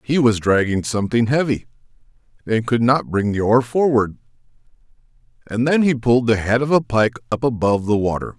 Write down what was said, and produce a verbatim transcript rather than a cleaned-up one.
He was dragging something heavy and could not bring the oar forward. And then he pulled the head of a pike up above the water.